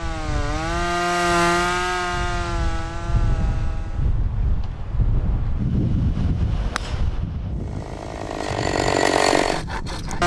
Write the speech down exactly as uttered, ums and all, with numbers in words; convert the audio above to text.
(no speech)